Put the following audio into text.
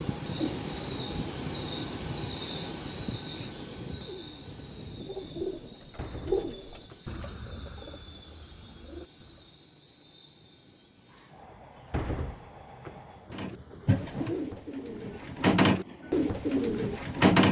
(no speech)